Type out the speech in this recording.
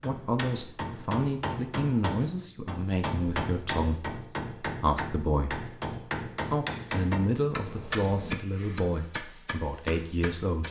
"What are those funny clicking noises you are making with your tongue?" asked the boy. Oh, and in the middle of the floor sat a little boy, about 8 years old.